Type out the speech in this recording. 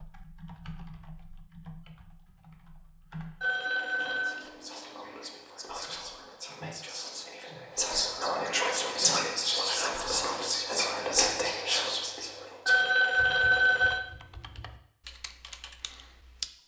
(no speech)